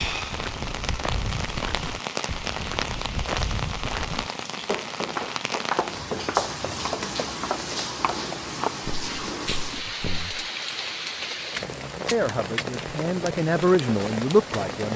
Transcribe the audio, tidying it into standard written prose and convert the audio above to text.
There, Hubbard, you're tanned like an aboriginal and you look like one.